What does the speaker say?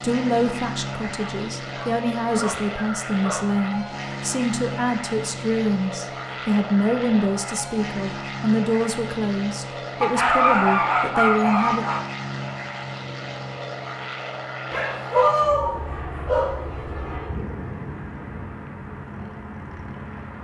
Two low-thatched cottages, the only houses they passed in this lane, seemed to add to its dreariness. They had no windows to speak of, and the doors were closed. It was probable that they were inhabited.